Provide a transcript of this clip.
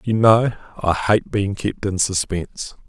You know, I hate being kept in suspense.